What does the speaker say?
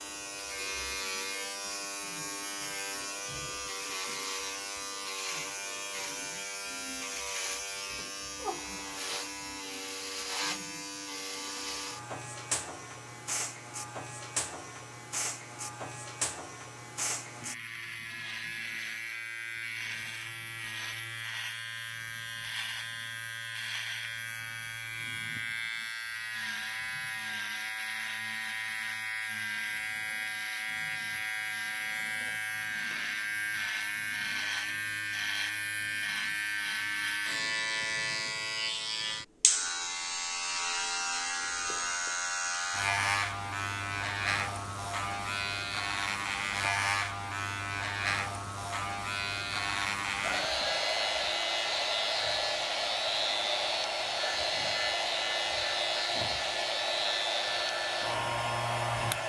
(no speech)